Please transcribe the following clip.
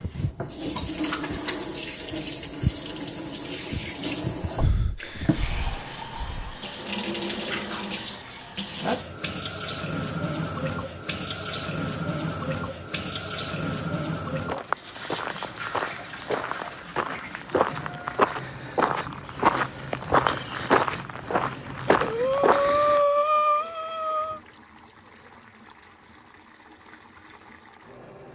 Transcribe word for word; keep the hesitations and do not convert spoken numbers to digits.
(no speech)